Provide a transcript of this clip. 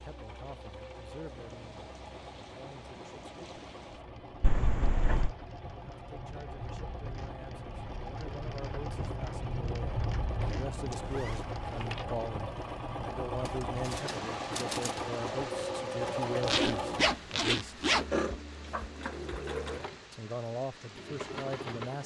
Pepper and coffee. Observe their going to the ship's crew. Take charge of the ship during my absence. Every one of our boats is fastened away. The rest of the school has become fallen. I don't want those men separated to get their boats to their 2 whale fleets, at least. And gone aloft at the first cry from the mast.